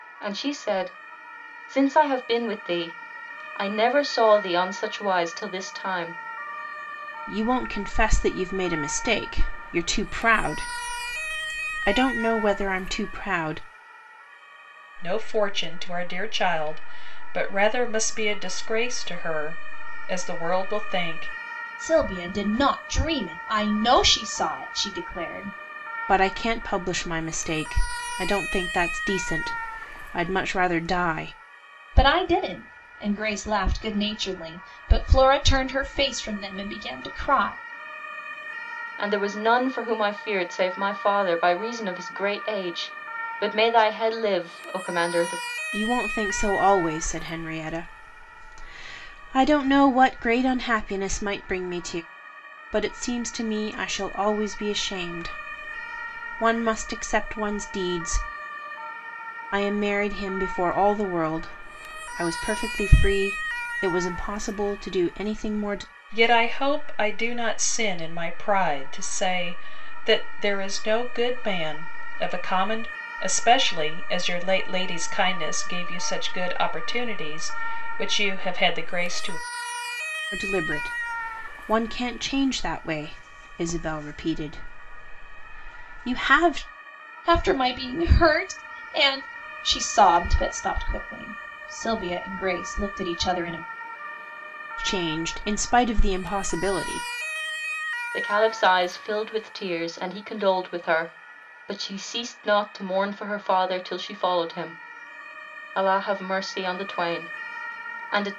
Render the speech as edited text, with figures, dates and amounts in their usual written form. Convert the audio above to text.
And she said, "Since I have been with thee, I never saw thee on such wise till this time." "You won't confess that you've made a mistake. You're too proud." "I don't know whether I'm too proud." No fortune to our dear child, but rather must be a disgrace to her, as the world will think. "Sylvia did not dream it. I know she saw it," she declared. "But I can't publish my mistake. I don't think that's decent. I'd much rather die." "But I didn't," and Grace laughed good-naturedly, but Flora turned her face from them and began to cry. "And there was none for whom I feared save my father, by reason of his great age. But may thy head live, O Commander of the—" "You won't think so always," said Henrietta. "I don't know what great unhappiness might bring me to, but it seems to me I shall always be ashamed. One must accept one's deeds. I married him before all the world. I was perfectly free. It was impossible to do anything more. Yet I hope I do not sin in my pride to say that there is no good man of a common, especially as your late lady's kindness gave you such good opportunities, which you have had the grace to—" "Deliberate. One can't change that way," Isabel repeated. "You have, after my being hurt, and—" she sobbed, but stopped quickly. Sylvia and Grace looked at each other in a— "changed, in spite of the impossibility." The Caliph's eyes filled with tears, and he condoled with her, but she ceased not to mourn for her father till she followed him. Allah have mercy on the twain. And